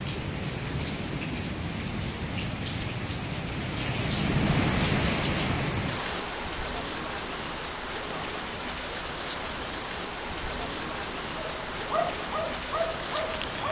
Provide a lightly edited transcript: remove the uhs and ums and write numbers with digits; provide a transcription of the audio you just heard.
(no speech)